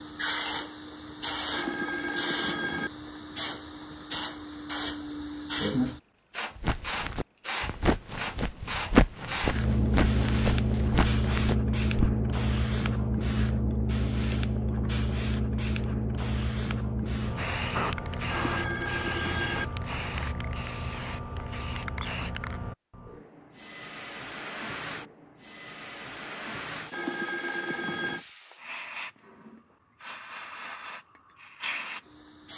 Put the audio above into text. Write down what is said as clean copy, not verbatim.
(no speech)